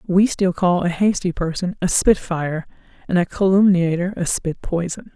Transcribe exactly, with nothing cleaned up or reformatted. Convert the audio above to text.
We still call a hasty person a spitfire and a calumniator a spit poison.